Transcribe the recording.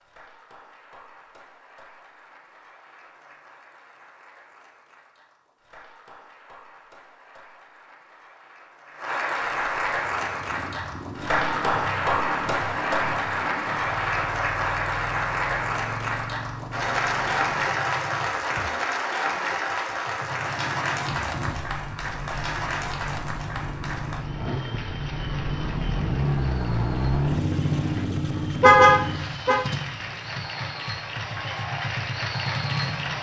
(no speech)